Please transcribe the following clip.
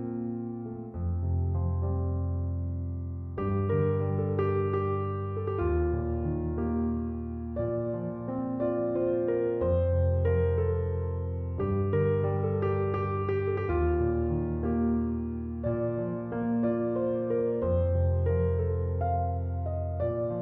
(no speech)